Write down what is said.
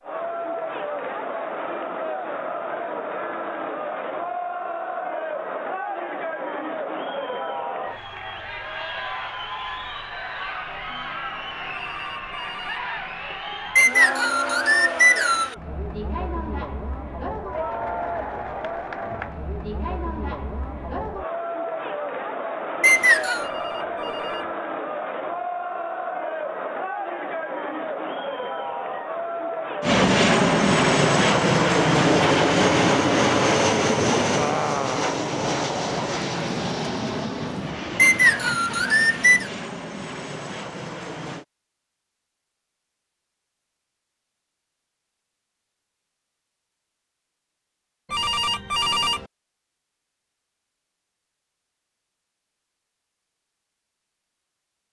(no speech)